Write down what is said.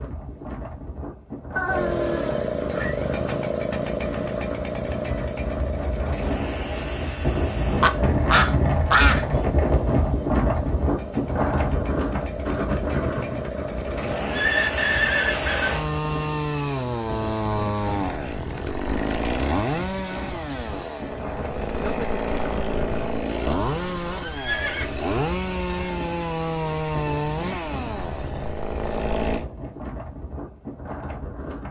(no speech)